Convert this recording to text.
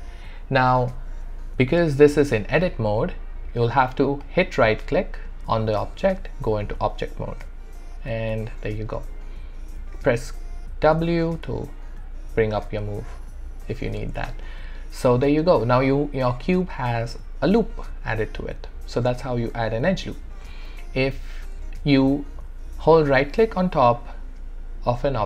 Now, because this is in edit mode, you'll have to hit right click on the object, go into object mode, and there you go. Press W to bring up your move if you need that. So there you go. Now your cube has a loop added to it. So that's how you add an edge loop. If you hold right click on top of an